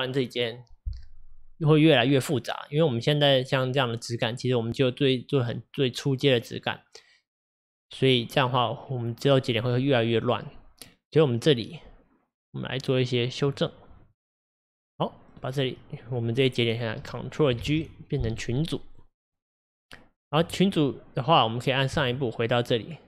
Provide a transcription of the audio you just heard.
这一间会越来越复杂，因为我们现在像这样的质感，其实我们就最初阶的质感，所以这样的话，我们之后节点会越来越乱。所以我们这里，我们来做一些修正。好，把这里我们这些节点现在 Ctrl G 变成群组。然后群组的话，我们可以按上一步回到这里，